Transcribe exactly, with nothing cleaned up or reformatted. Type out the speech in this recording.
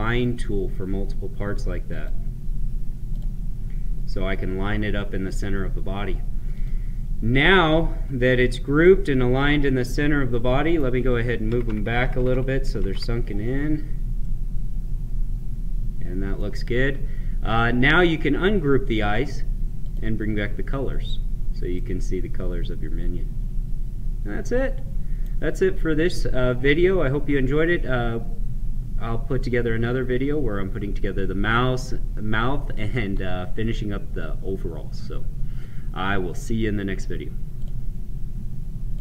line tool for multiple parts like that, so I can line it up in the center of the body. Now that it's grouped and aligned in the center of the body, let me go ahead and move them back a little bit so they're sunken in, and that looks good. Uh, now you can ungroup the eyes and bring back the colors so you can see the colors of your minion. And that's it. That's it for this uh, video. I hope you enjoyed it. Uh, I'll put together another video where I'm putting together the mouse, mouth and uh, finishing up the overalls. So I will see you in the next video.